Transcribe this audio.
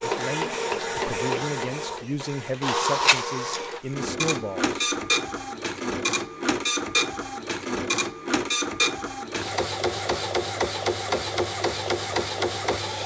meant provision against using heavy substances in the snowballs.